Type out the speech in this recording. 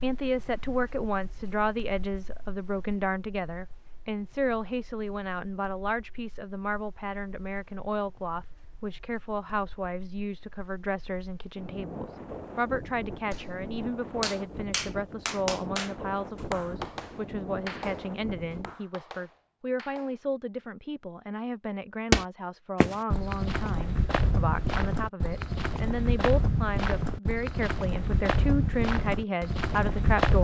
Anthea set to work at once to draw the edges of the broken darn together, and Cyril hastily went out and bought a large piece of the marble patterned American oilcloth which careful housewives use to cover dressers and kitchen tables. Robert tried to catch her, and even before they had finished the breathless roll among the piles of clothes, which was what his catching ended in, he whispered, "We are finally sold to different people, and I have been at Grandma's house for a long, long time," a box on the top of it, and then they both climbed up very carefully and put their two trim, tidy heads out of the trap door